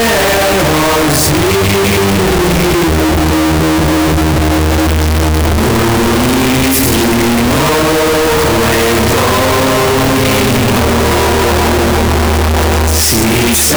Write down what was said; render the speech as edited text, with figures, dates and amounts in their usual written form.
(no speech)